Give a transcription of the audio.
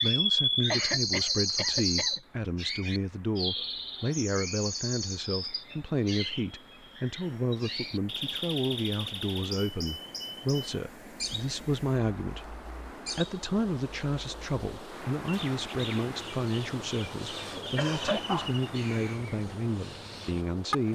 They all sat near the table spread for tea, Adam still near the door. Lady Arabella fanned herself, complaining of heat, and told one of the footmen to throw all the outer doors open. Well, sir, this was my argument. At the time of the Chartist trouble, an idea spread amongst financial circles that an attack was going to be made on the Bank of England. Being unseen,